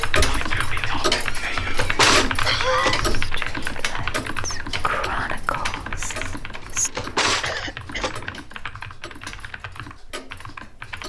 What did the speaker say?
Chronicles.